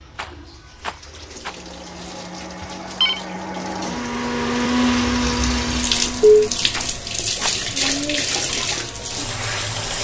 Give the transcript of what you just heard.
(no speech)